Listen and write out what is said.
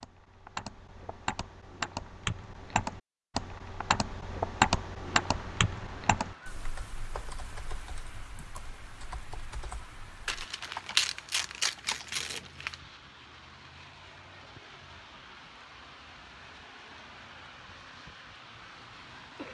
(no speech)